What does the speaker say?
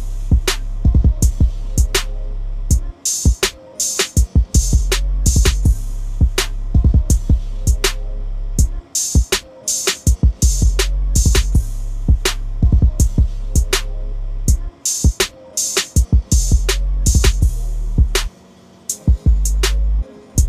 (no speech)